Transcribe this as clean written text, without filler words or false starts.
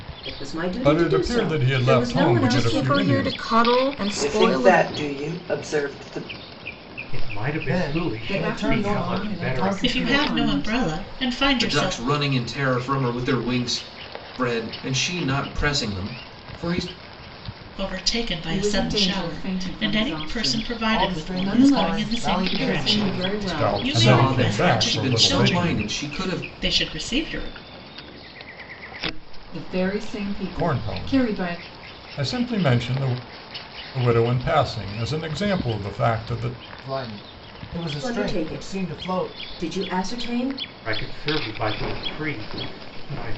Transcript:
It was my duty to do so. But it appeared that he had left home to get a few people here to cuddle and spoil. You think that, do you? Observed the... It might have been foolish. If you have no umbrella and find yourself... The ducks running in terror from her with their wings spread, and she not pressing them, for he's... overtaken by a sudden shower, and any person provided with one is going in the same direction. You may have been been so minded she could have... They should receive her. The very same people carried by... I simply mentioned the widow in passing as an example of the fact that the... It was a string that seemed to float. Did you ascertain? I could serve if I could free.